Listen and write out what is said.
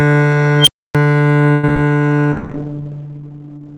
(no speech)